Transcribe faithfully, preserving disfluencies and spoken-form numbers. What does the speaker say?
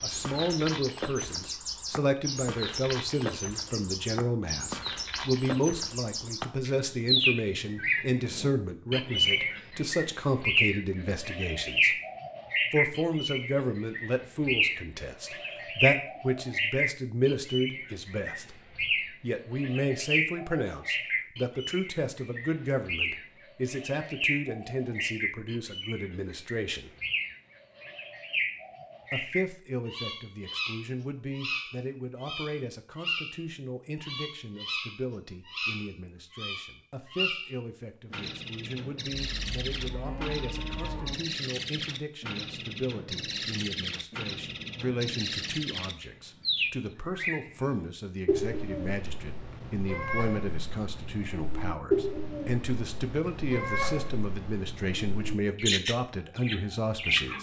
a small number of persons, selected by their fellow citizens from the general mass, will be most likely to possess the information and discernment requisite to such complicated investigations. For forms of government let fools contest. That which is best administered is best. Yet we may safely pronounce that the true test of a good government is its aptitude and tendency to produce a good administration. A fifth ill effect of the exclusion would be that it would operate as a constitutional interdiction of stability in the administration. A fifth ill effect of the exclusion would be that it would operate as a constitutional interdiction of stability in the administration. In relation to two objects, to the personal firmness of the executive magistrate in the employment of his constitutional powers, and to the stability of the system of administration which may have been adopted under his auspices.